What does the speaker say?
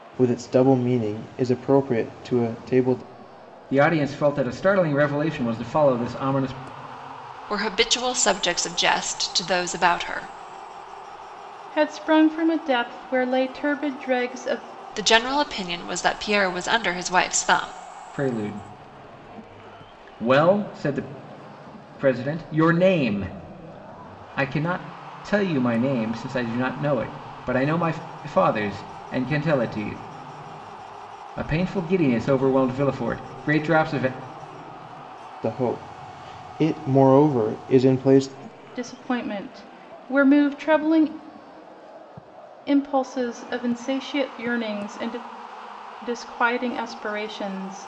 with its double meaning, is appropriate to a table. The audience felt that a startling revelation was to follow this ominous. Were habitual subjects of jest to those about her. Had sprung from a depth where lay turbid dregs of. The general opinion was that Pierre was under his wife's thumb. Prelude. Well, said the president, your name. I cannot tell you my name since I do not know it, but I know my father's and can tell it to you. A painful giddiness overwhelmed Villefort. Great drops of it. The hope. It, moreover, is in place. Disappointment, where move troubling impulses of insatiate yearnings and disquieting aspirations.